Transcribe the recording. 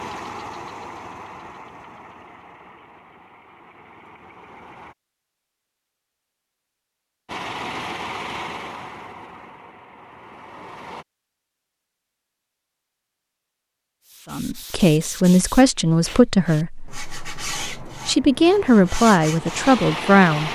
Case when this question was put to her. She began her reply with a troubled frown.